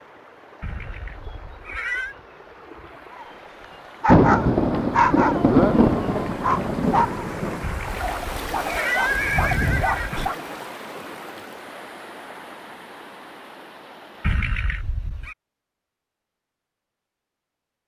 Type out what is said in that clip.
(no speech)